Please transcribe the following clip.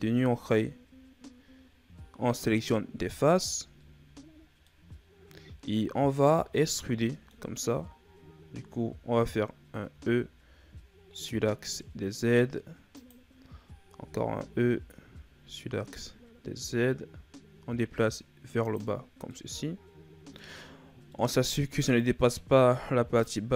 dañu xëy on sélectionne des faces et on va extruder comme ça. Du coup on va faire un E sur l'axe des Z, encore un E sur l'axe des Z, on déplace vers le bas comme ceci. On s'assure que ça ne dépasse pas la partie basse